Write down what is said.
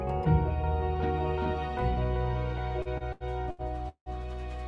(no speech)